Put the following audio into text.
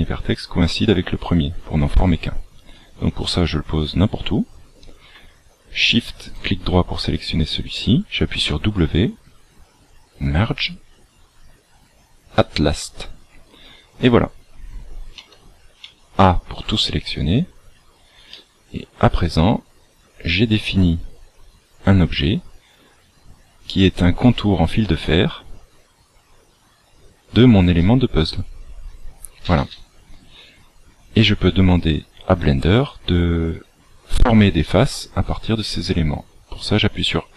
vertex coïncide avec le premier, pour n'en former qu'un. Donc pour ça, je le pose n'importe où. Shift, clic droit pour sélectionner celui-ci. J'appuie sur W. Merge. At last. Et voilà. A pour tout sélectionner. Et à présent, j'ai défini un objet qui est un contour en fil de fer de mon élément de puzzle. Voilà. Et je peux demander à Blender de former des faces à partir de ces éléments. Pour ça, j'appuie sur